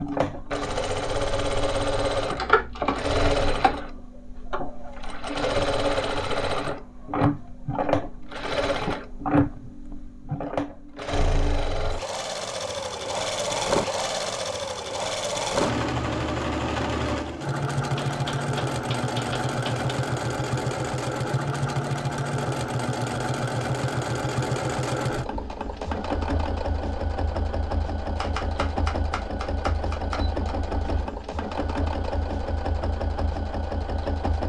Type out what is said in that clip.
(no speech)